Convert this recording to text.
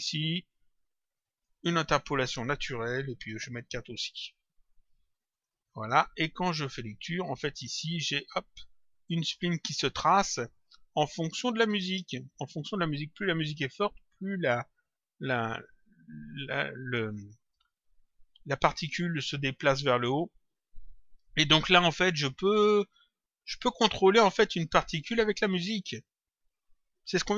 ici. Une interpolation naturelle, et puis je vais mettre 4 aussi. Voilà, et quand je fais lecture, en fait ici, j'ai une spline qui se trace en fonction de la musique. En fonction de la musique, plus la musique est forte, plus la particule se déplace vers le haut. Et donc là, en fait, je peux contrôler en fait une particule avec la musique. C'est ce qu'on